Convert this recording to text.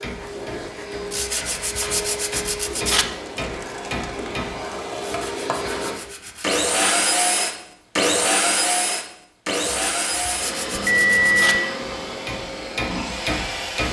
(no speech)